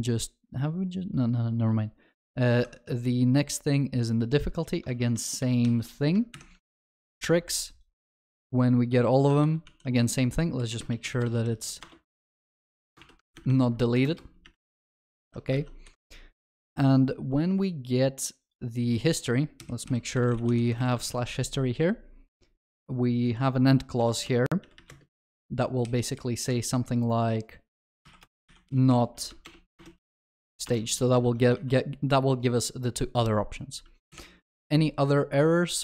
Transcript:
never mind. The next thing is in the difficulty. Again, same thing. Tricks. When we get all of them, again, same thing. Let's just make sure that it's not deleted. Okay. And when we get the history, let's make sure we have /history here. We have an end clause here that will basically say something like not staged. So that will give us the two other options. Any other errors